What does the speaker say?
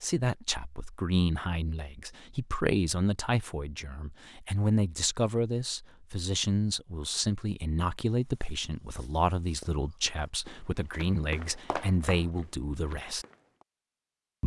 See that chap with green hind legs? He preys on the typhoid germ, and when they discover this, physicians will simply inoculate the patient with a lot of these little chaps with the green legs, and they will do the rest.